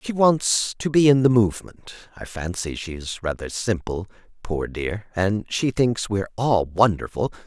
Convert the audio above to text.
She wants to be in the movement. I fancy she's rather simple, poor dear, and she thinks we're all wonderful,